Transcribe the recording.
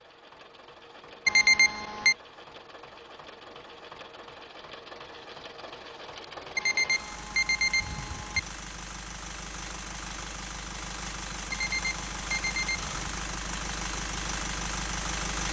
(no speech)